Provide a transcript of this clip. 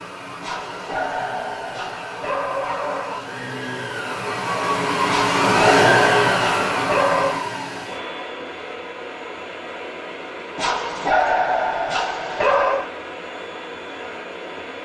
(no speech)